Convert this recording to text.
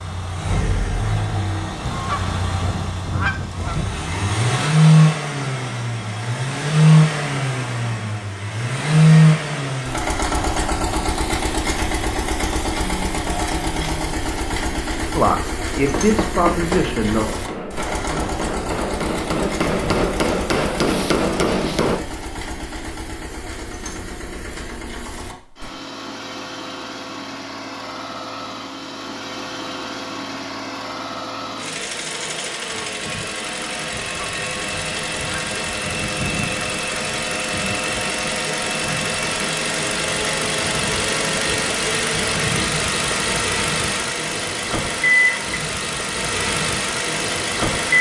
If this proposition of